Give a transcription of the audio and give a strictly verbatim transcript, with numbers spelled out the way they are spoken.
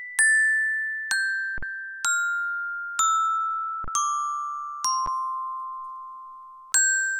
(no speech)